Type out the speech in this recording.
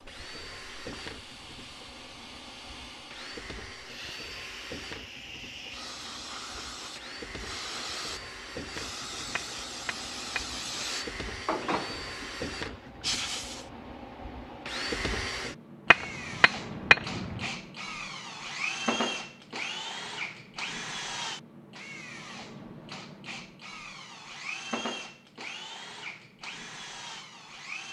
(no speech)